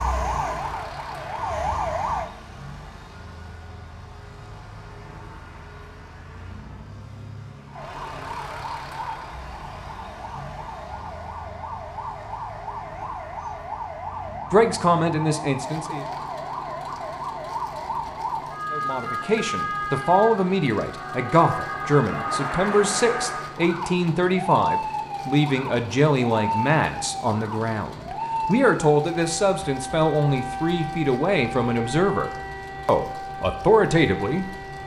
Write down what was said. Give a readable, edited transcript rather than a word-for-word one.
Greg's comment in this instance is modification. The fall of a meteorite at Gotha, Germany, September 6, 1835, leaving a jelly-like mass on the ground. We are told that this substance fell only 3 feet away from an observer. Oh, authoritatively,